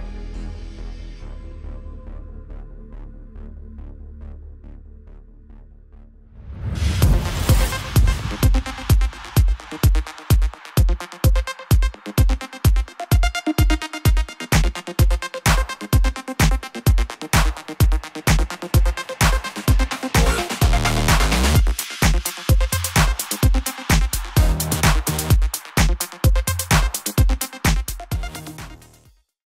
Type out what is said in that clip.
(no speech)